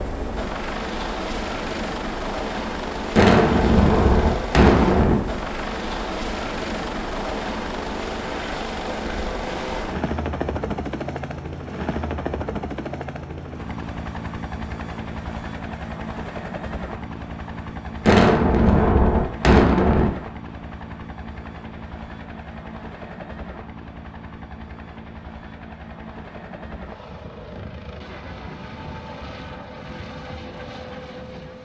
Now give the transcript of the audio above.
(no speech)